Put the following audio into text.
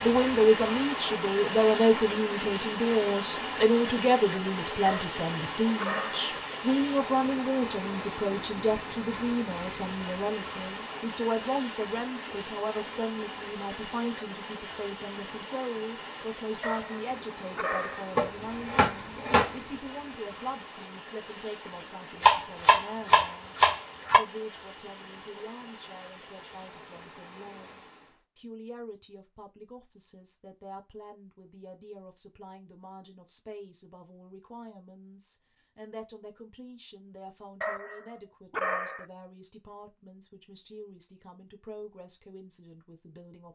The window is unreachable, there are no communicating doors, and altogether the room is planned to stand a siege. Dreaming of running water means approaching death to the dreamer or some near relative. We saw at once that Ransford, however strenuously he might be fighting to keep his face under control, was most certainly agitated by the coroner's announcement. If people want to have blood feeds, let them take them outside the metropolitan area. Sir George got heavily into the armchair and stretched out his long thin legs. Peculiarity of public offices that they are planned with the idea of supplying the margin of space above all requirements, and that on their completion they are found wholly inadequate to house the various departments which mysteriously come into progress coincident with the building